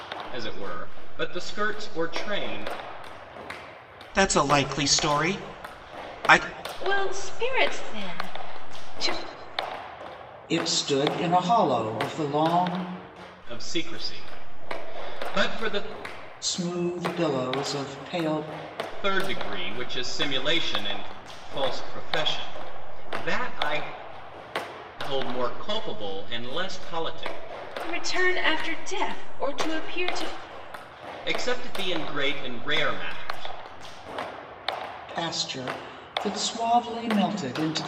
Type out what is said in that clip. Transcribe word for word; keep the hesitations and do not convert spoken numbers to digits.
as it were, but the skirts or train... That's a likely story. I... Well, spirits, then. To... It stood in a hollow of the long... of secrecy. But for the... smooth billows of pale... third degree, which is simulation and false profession. That I hold more culpable and less politic. Return after death, or to appear to... Except it be in great and rare matters. Pasture that suavely melted into